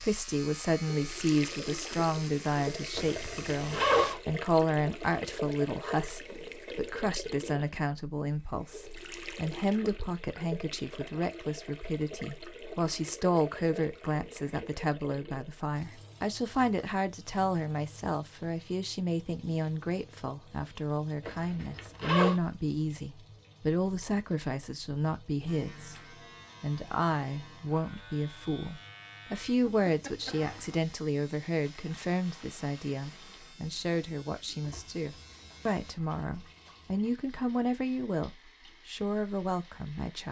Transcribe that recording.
Christie was suddenly seized with a strong desire to shake the girl, and call her an artful little hussy, but crushed this unaccountable impulse, and hemmed a pocket-handkerchief with reckless rapidity, while she stole covert glances at the tableau by the fire. "I shall find it hard to tell her myself, for I fear she may think me ungrateful after all her kindness. It may not be easy, but all the sacrifices shall not be his, and I won't be a fool." A few words which she accidentally overheard confirmed this idea, and showed her what she must do. "Write to-morrow, and you can come whenever you will. Sure of a welcome, my child."